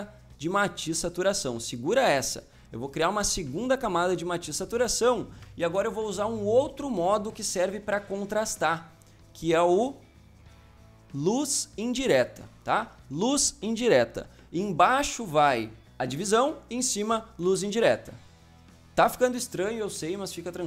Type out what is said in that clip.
de matiz saturação. Segura essa. Eu vou criar uma segunda camada de matiz saturação e agora eu vou usar um outro modo que serve para contrastar, que é o luz indireta, tá? Luz indireta. Embaixo vai a divisão, em cima luz indireta. Tá ficando estranho, eu sei, mas fica tranquilo.